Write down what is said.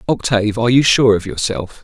Octave, are you sure of yourself?